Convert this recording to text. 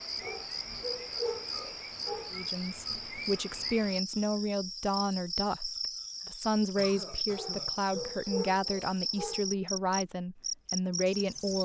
regions, which experience no real dawn or dusk. The sun's rays pierce the cloud curtain gathered on the easterly horizon, and the radiant orb